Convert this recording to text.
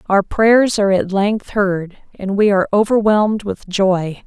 Our prayers are at length heard, and we are overwhelmed with joy.